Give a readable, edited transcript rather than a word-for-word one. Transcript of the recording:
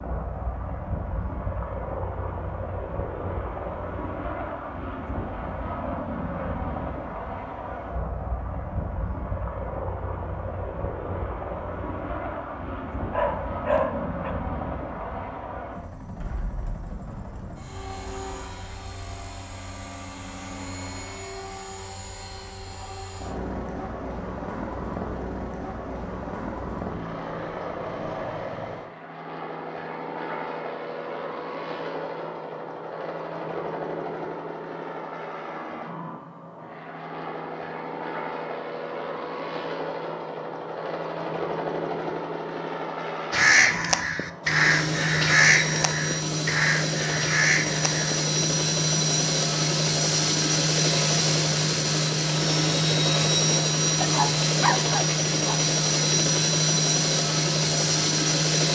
(no speech)